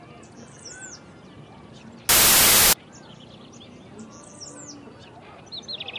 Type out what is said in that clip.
(no speech)